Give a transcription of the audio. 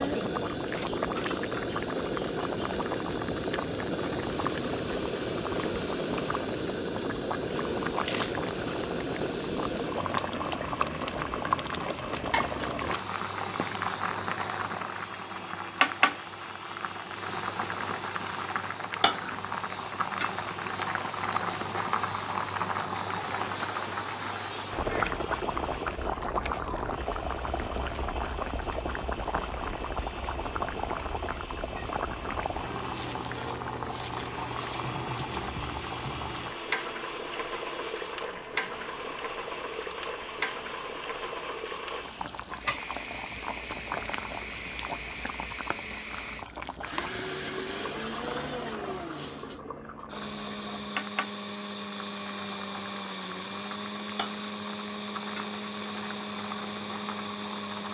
(no speech)